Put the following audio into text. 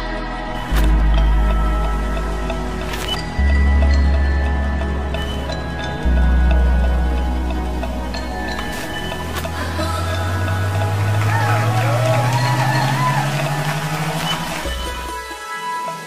(no speech)